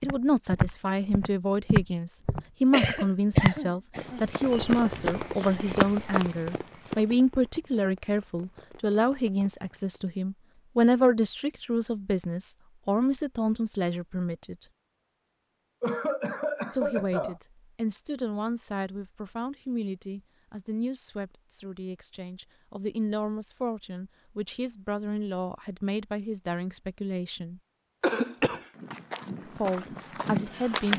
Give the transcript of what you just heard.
It would not satisfy him to avoid Higgins. He must convince himself that he was master over his own anger, by being particularly careful to allow Higgins access to him whenever the strict rules of business or Mr. Thornton's leisure permitted. So he waited, and stood on one side with profound humility as the news swept through the exchange of the enormous fortune which his brother-in-law had made by his daring speculation. Cold as it had been